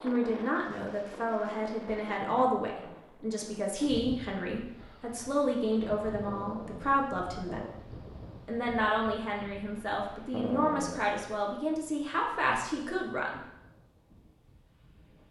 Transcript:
Henry did not know that the fellow ahead had been ahead all the way, and just because he, Henry, had slowly gained over them all, the crowd loved him then. And then not only Henry himself, but the enormous crowd as well began to see how fast he could run.